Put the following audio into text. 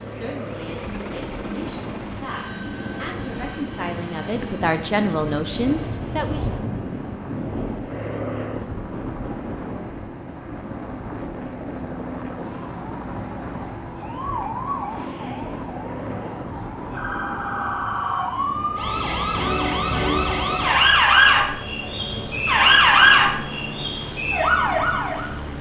Certainly, it can give information about the past and the reconciling of it with our general notions that we should